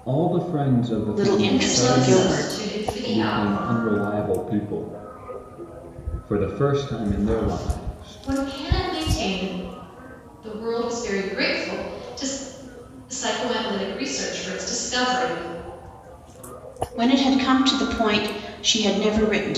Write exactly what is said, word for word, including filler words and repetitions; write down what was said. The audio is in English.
All the friends of the little imbecile Gilbert became unreliable people for the first time in their lives. One cannot maintain the world is very grateful to psychoanalytic research for its discovery. When it had come to the point she had never written